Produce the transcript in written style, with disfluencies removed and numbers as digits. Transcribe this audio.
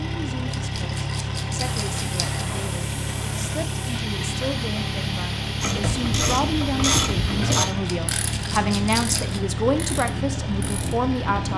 resumed his post, accepted a cigarette from David, slipped into his still damp bag, and was soon throbbing down the street in his automobile, having announced that he was going to breakfast and would perform the autopsy